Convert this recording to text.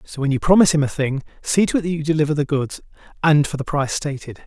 So when you promise him a thing, see to it that you deliver the goods and for the price stated.